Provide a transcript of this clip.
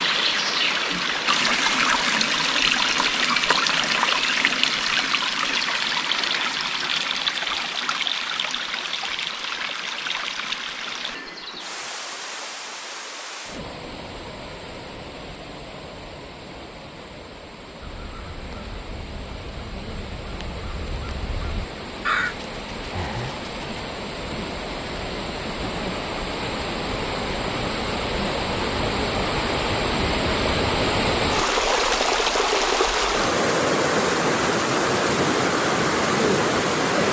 (no speech)